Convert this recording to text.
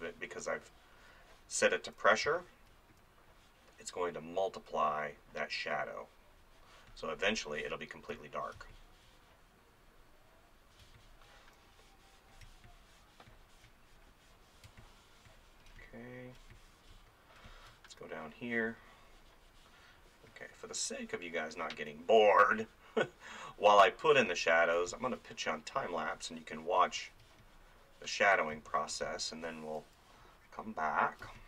it because I've set it to pressure, it's going to multiply that shadow. So eventually it'll be completely dark. Okay, let's go down here. Okay, for the sake of you guys not getting bored, while I put in the shadows, I'm going to put you on time-lapse and you can watch the shadowing process, and then we'll come back.